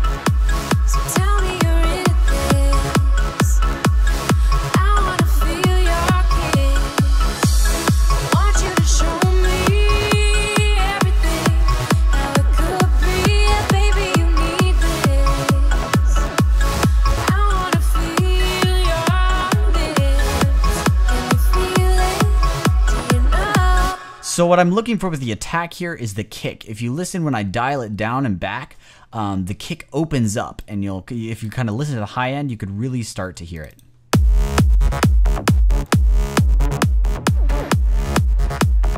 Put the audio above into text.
So what I'm looking for with the attack here is the kick. If you listen when I dial it down and back, the kick opens up, and if you kind of listen to the high end, you could really start to hear it.